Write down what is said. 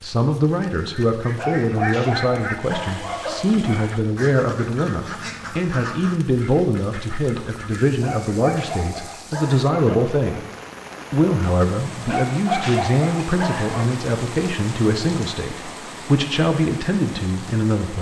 Some of the writers who have come forward on the other side of the question seem to have been aware of the dilemma, and have even been bold enough to hint at the division of the larger states as a desirable thing. Will, however, be of use to examine the principle in its application to a single state, which shall be attended to in another place.